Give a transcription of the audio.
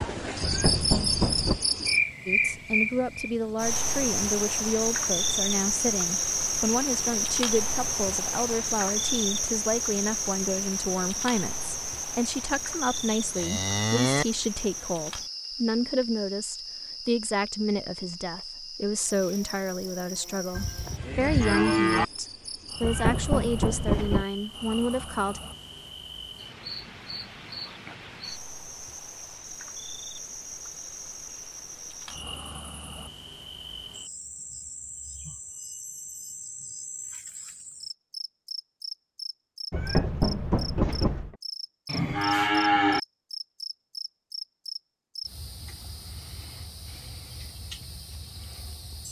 And grew up to be the large tree under which the old folks are now sitting. When one has drunk 2 good cupfuls of elderflower tea, 'tis likely enough one goes into warm climates. And she tucks him up nicely, lest he should take cold. None could have noticed the exact minute of his death. It was so entirely without a struggle. Very young he looked. Though his actual age was 39, one would have called